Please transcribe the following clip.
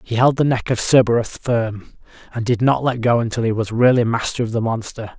He held the neck of Cerberus firm, and did not let go until he was really master of the monster.